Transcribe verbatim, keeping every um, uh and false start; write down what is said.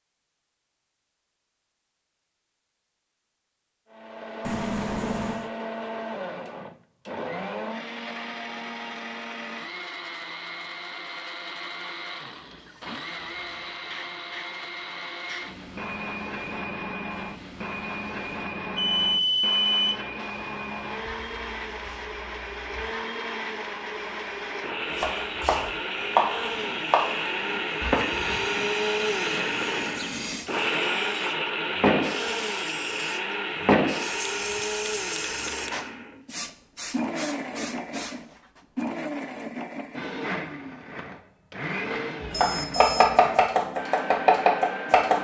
(no speech)